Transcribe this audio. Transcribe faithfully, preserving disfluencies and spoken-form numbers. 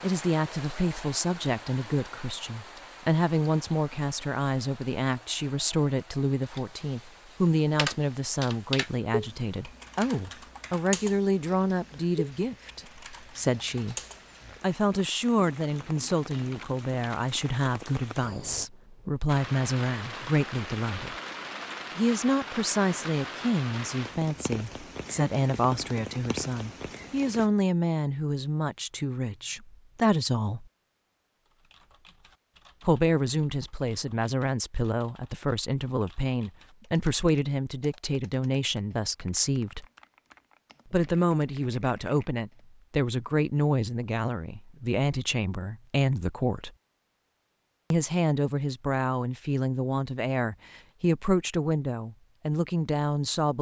It is the act of a faithful subject and a good Christian." And having once more cast her eyes over the act, she restored it to Louis the Fourteenth, whom the announcement of the sum greatly agitated. "Oh, a regularly drawn-up deed of gift," said she. "I felt assured that in consulting you, Colbert, I should have good advice," replied Mazarin, greatly delighted. "He is not precisely a king, as you fancy," said Anne of Austria to her son. "He is only a man who is much too rich. That is all." Colbert resumed his place at Mazarin's pillow at the first interval of pain, and persuaded him to dictate a donation thus conceived. But at the moment he was about to open it, there was a great noise in the gallery, the antechamber, and the court. His hand over his brow, and feeling the want of air, he approached a window, and looking down saw